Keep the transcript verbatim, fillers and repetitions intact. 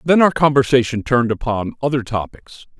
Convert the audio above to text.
Then our conversation turned upon other topics.